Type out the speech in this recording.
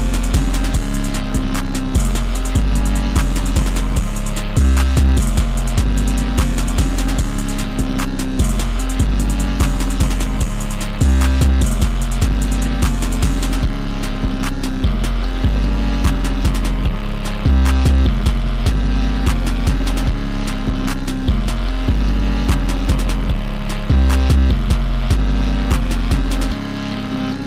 (no speech)